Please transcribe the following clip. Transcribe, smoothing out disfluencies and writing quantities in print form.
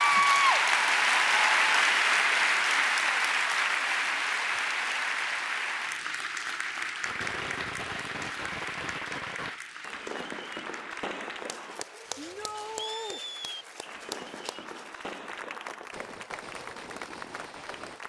(no speech)